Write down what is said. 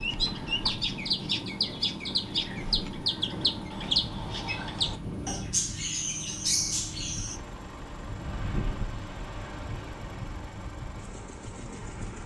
(no speech)